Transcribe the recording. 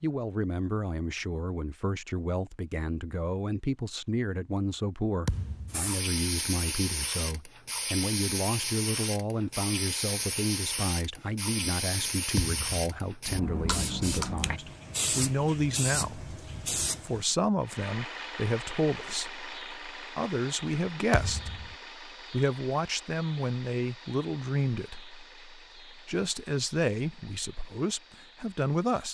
You well remember, I am sure, when first your wealth began to go, and people sneered at one so poor. I never used my Peter so. And when you'd lost your little all and found yourself a thing despised, I need not ask you to recall how tenderly I sympathized. We know these now. For some of them, they have told us. Others we have guessed. We have watched them when they little dreamed it. Just as they, we suppose, have done with us.